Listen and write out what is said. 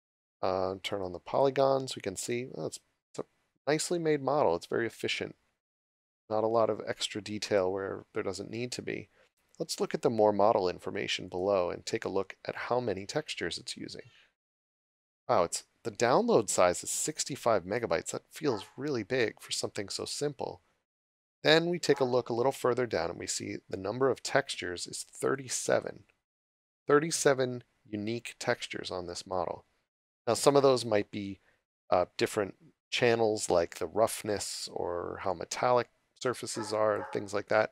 Turn on the polygons. We can see it's a nicely made model. It's very efficient. Not a lot of extra detail where there doesn't need to be. Let's look at the more model information below and take a look at how many textures it's using. Wow, the download size is 65 megabytes. That feels really big for something so simple. Then we take a look a little further down and we see the number of textures is 37. 37 unique textures on this model. Now some of those might be different channels like the roughness or how metallic surfaces are, things like that.